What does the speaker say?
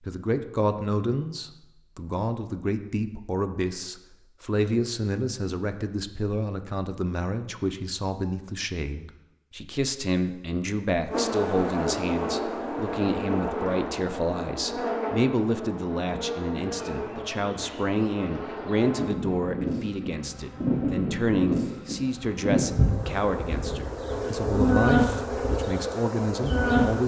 To the great god Nodens, the god of the great deep or abyss, Flavius Senilis has erected this pillar on account of the marriage which he saw beneath the shade. She kissed him and drew back, still holding his hands, looking at him with bright, tearful eyes. Mabel lifted the latch in an instant. The child sprang in, ran to the door, and beat against it. Then turning, seized her dress and cowered against her. It's a rule of life which makes organism always